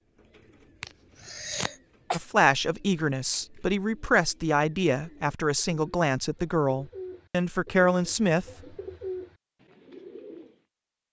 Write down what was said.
A flash of eagerness, but he repressed the idea after a single glance at the girl. And for Carolyn Smith,